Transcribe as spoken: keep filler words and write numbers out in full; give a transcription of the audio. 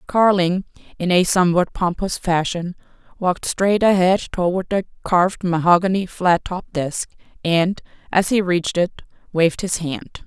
Carling, in a somewhat pompous fashion, walked straight ahead toward the carved mahogany flat-top desk and, as he reached it, waved his hand.